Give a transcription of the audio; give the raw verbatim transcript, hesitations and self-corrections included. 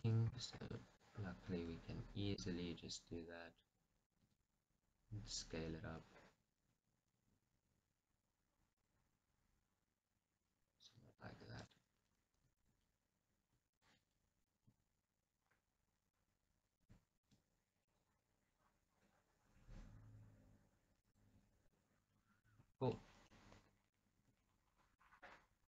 So luckily we can easily just do that and scale it up. Somewhat like that. Cool.